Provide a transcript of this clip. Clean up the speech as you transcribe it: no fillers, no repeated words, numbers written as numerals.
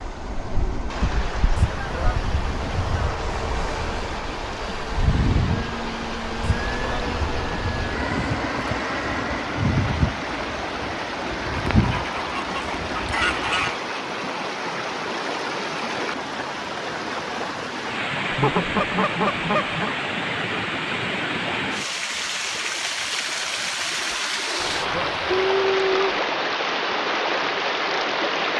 (no speech)